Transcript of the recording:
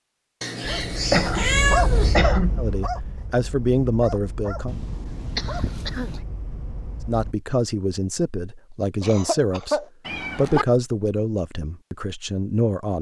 As for being the mother of Bill Connolly, not because he was insipid, like his own syrups, but because the widow loved him, Christian nor honest.